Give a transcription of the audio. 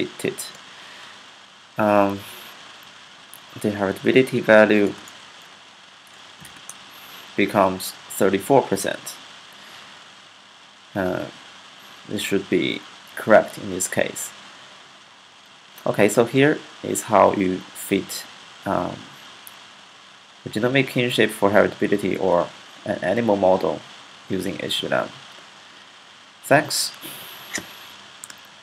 the heritability value becomes 34%. This should be correct in this case. Okay, so here is how you fit the genomic kinship for heritability or an animal model using HLM. Thanks.